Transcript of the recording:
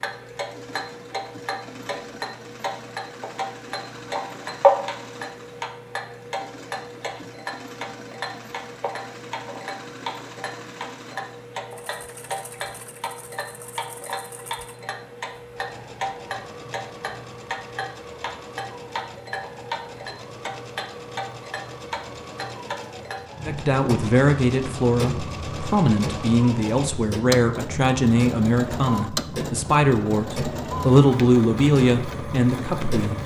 Decked out with variegated flora, prominent being the elsewhere rare Atraginae americana, the spiderwort, the little blue lobelia, and the cuckweed.